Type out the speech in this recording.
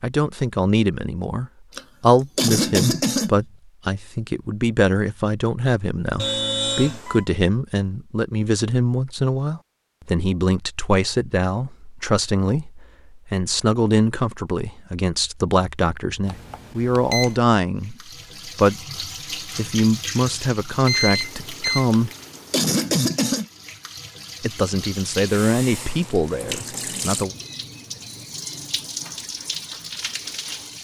I don't think I'll need him anymore. I'll miss him, but I think it would be better if I don't have him now. Be good to him and let me visit him once in a while." Then he blinked twice at Dal, trustingly, and snuggled in comfortably against the Black Doctor's neck. "We are all dying, but if you must have a contract to come..." It doesn't even say there are any people there. Not the...